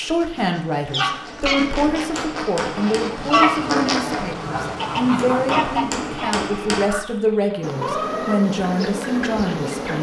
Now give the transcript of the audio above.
shorthand writers, the reporters of the court, and the reporters of the newspapers invariably recount with the rest of the regulars when jaundice and jaundice come